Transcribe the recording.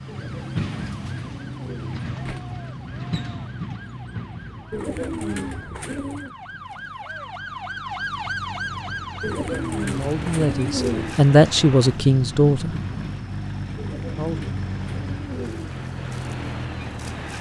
Old ladies, and that she was a king's daughter.